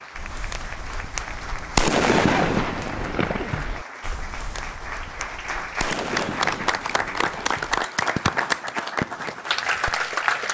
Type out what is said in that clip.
(no speech)